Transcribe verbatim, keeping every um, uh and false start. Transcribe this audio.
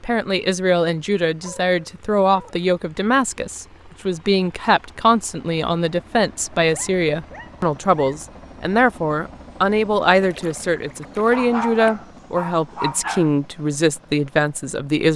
Apparently Israel and Judah desired to throw off the yoke of Damascus, which was being kept constantly on the defense by Assyria. Troubles, and therefore unable either to assert its authority in Judah or help its king to resist the advances of the Israelites.